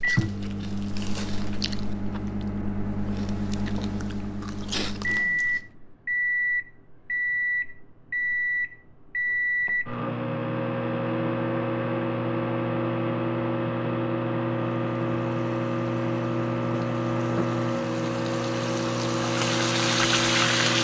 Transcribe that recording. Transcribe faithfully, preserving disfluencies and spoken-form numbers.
(no speech)